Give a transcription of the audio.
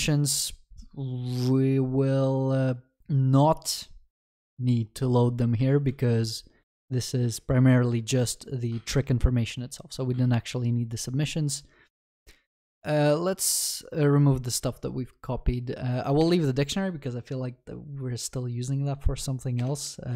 we will not need to load them here because this is primarily just the trick information itself, so we didn't actually need the submissions. Let's remove the stuff that we've copied. I will leave the dictionary because I feel like we're still using that for something else.